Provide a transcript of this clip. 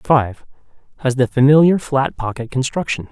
5. Has the familiar flat pocket construction.